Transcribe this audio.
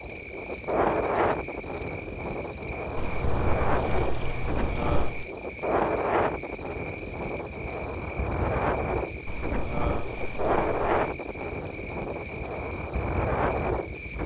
(no speech)